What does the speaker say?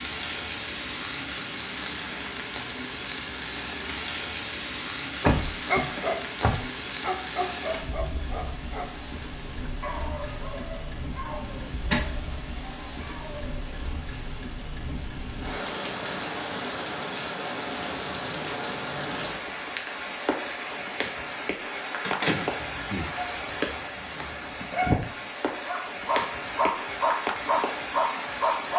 (no speech)